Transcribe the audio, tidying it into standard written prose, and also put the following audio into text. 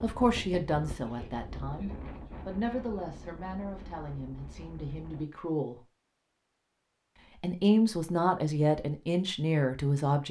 Of course she had done so at that time, but nevertheless her manner of telling him had seemed to him to be cruel. And Eames was not as yet an inch nearer to his object.